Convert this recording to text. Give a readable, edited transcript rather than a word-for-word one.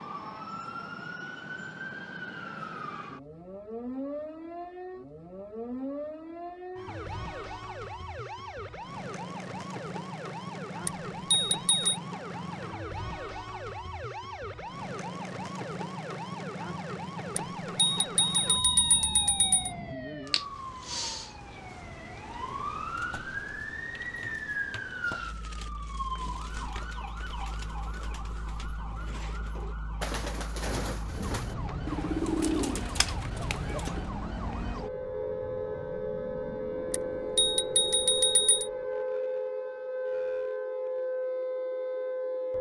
(no speech)